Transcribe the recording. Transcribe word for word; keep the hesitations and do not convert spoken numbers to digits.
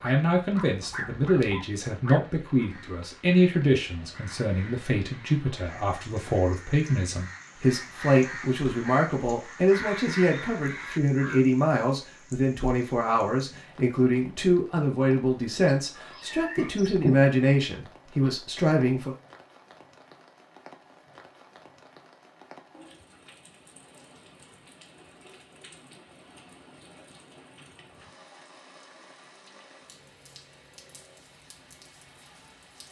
I am now convinced that the Middle Ages have not bequeathed to us any traditions concerning the fate of Jupiter after the fall of paganism. His flight, which was remarkable, inasmuch as he had covered three hundred eighty miles within twenty-four hours, including two unavoidable descents, struck the Teuton imagination. He was striving for